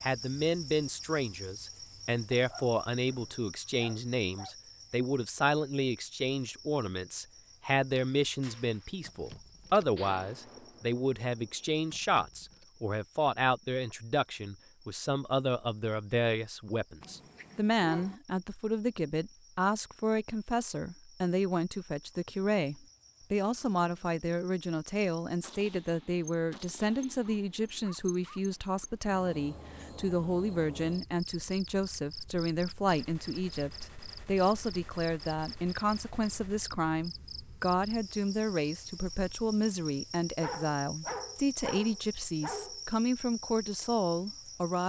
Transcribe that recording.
Had the men been strangers, and therefore unable to exchange names, they would have silently exchanged ornaments had their missions been peaceful. Otherwise, they would have exchanged shots or have fought out their introduction with some other of their various weapons. The man at the foot of the gibbet asked for a confessor, and they went to fetch the curé. They also modified their original tale and stated that they were descendants of the Egyptians who refused hospitality to the Holy Virgin and to Saint Joseph during their flight into Egypt. They also declared that, in consequence of this crime, God had doomed their race to perpetual misery and exile. 60 to 80 gypsies coming from Court de Sol arrived